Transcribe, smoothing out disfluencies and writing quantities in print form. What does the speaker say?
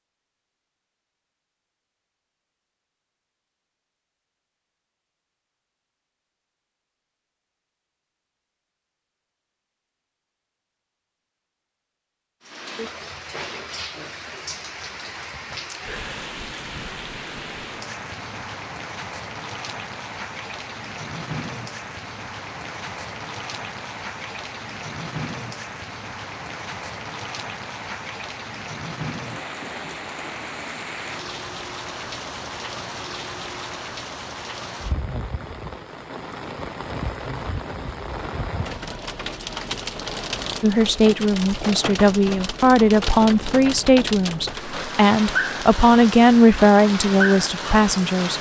To her stateroom with Mr. W. parted upon 3 staterooms, and, upon again referring to the list of passengers,